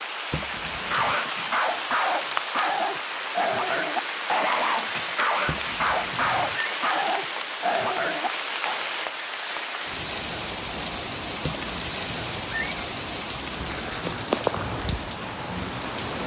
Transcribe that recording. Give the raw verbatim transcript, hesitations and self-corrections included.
(no speech)